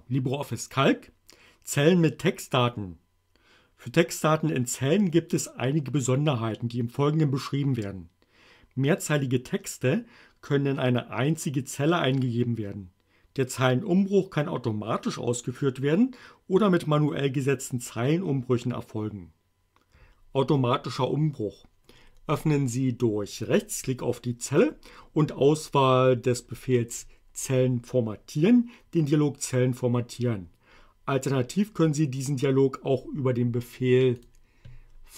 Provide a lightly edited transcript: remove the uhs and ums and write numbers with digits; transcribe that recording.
LibreOffice Calc, Zellen mit Textdaten. Für Textdaten in Zellen gibt es einige Besonderheiten, die im Folgenden beschrieben werden. Mehrzeilige Texte können in eine einzige Zelle eingegeben werden. Der Zeilenumbruch kann automatisch ausgeführt werden oder mit manuell gesetzten Zeilenumbrüchen erfolgen. Automatischer Umbruch. Öffnen Sie durch Rechtsklick auf die Zelle und Auswahl des Befehls Zellen formatieren den Dialog Zellen formatieren. Alternativ können Sie diesen Dialog auch über den Befehl